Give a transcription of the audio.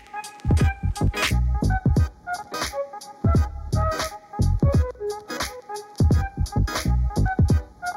(no speech)